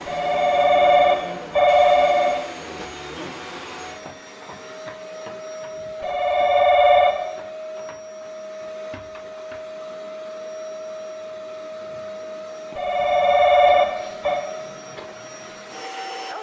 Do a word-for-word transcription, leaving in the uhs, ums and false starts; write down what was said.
(no speech)